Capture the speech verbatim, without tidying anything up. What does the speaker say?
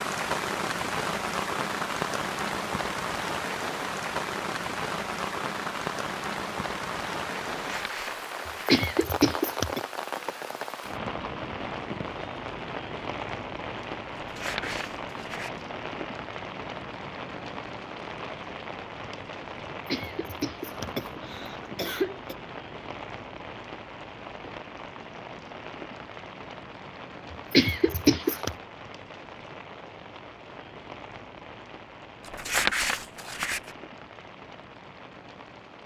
(no speech)